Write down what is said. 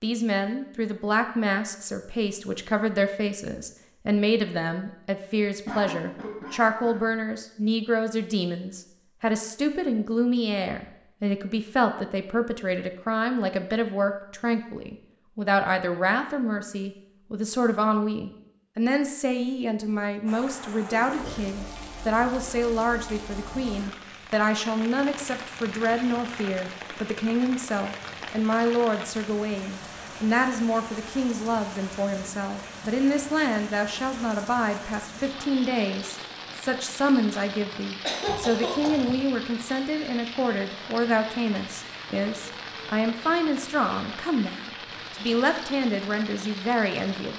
These men, through the black masks or paste which covered their faces, and made of them, at Fear's pleasure, charcoal burners, negroes, or demons, had a stupid and gloomy air, and it could be felt that they perpetrated a crime like a bit of work, tranquilly, without either wrath or mercy, with a sort of ennui. And then say ye unto my most redoubted king, that I will sail largely for the queen, that I shall none accept for dread nor fear, but the king himself, and my lord Sir Gawaine, and that is more for the king's love than for himself. But in this land thou shalt not abide past 15 days, such summons I give thee. So the king and we were consented and accorded, or thou camest. I am fine and strong, come now. To be left-handed renders you very enviable.